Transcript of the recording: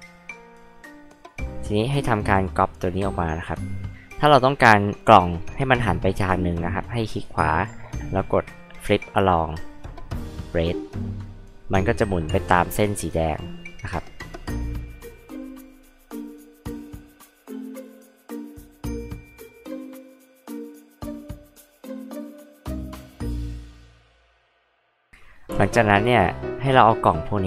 ทีนี้ให้ทำการก๊อปตัวนี้ออกมานะครับถ้าเราต้องการกล่องให้มันหันไปทางหนึ่งนะครับให้คลิกขวาแล้วกด flip along red มันก็จะหมุนไปตามเส้นสีแดงนะครับหลังจากนั้นเนี่ยให้เราเอากล่องพวก